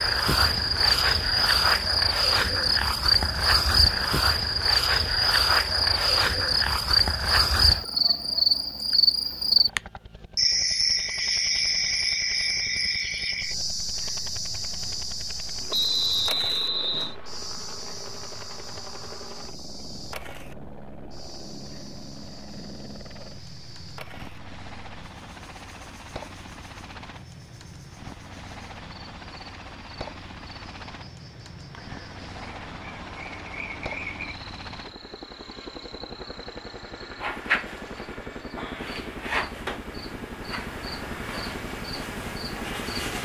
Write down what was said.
(no speech)